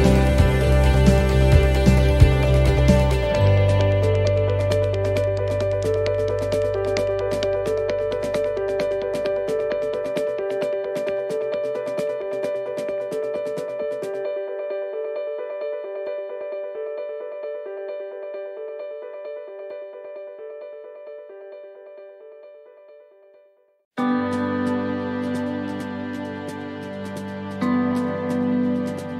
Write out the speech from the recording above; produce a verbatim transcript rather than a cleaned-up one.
(no speech)